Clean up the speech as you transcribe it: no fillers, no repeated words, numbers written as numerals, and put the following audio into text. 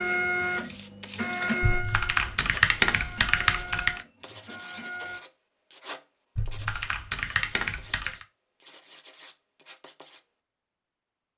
(no speech)